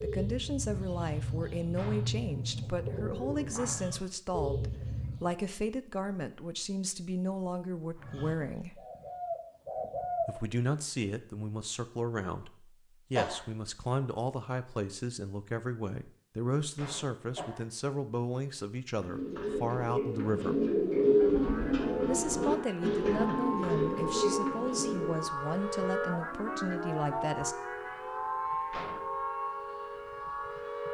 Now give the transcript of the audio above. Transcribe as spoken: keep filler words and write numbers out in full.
The conditions of her life were in no way changed, but her whole existence was dulled, like a faded garment which seems to be no longer worth wearing. If we do not see it, then we must circle around. Yes, we must climb to all the high places and look every way. They rose to the surface within several bow lengths of each other, far out in the river. Missus Pontellier did not know him if she supposed he was one to let an opportunity like that escape.